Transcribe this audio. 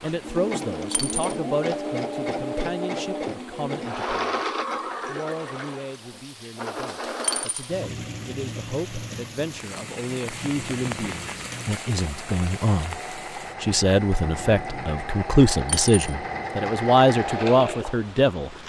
and it throws those who talk about it into the companionship of common enterprise. Tomorrow the new age will be here, no doubt, but today it is the hope and adventure of only a few human beings. What isn't going on? She said with an effect of conclusive decision that it was wiser to go off with her devil